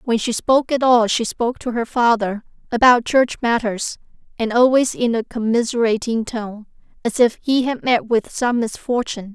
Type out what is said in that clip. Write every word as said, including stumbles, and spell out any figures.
When she spoke at all, she spoke to her father about church matters, and always in a commiserating tone, as if he had met with some misfortune.